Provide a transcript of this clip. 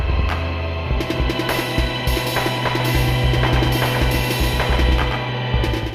(no speech)